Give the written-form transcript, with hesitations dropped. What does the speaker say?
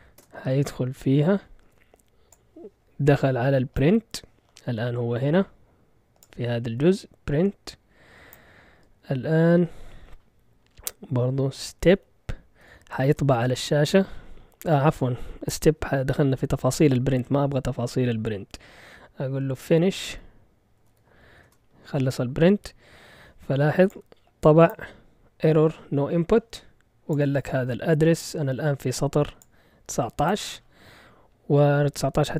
هيدخل فيها، دخل على البرنت، الآن هو هنا في هذا الجزء برنت. الآن برضو ستيب هيطبع على الشاشة، عفوا ستيب دخلنا في تفاصيل البرنت، ما أبغى تفاصيل البرنت. أقول له فينيش، خلص البرنت. فلاحظ طبع ايرور نو انبوت، وقال لك هذا الادرس. أنا الآن في سطر 19 و19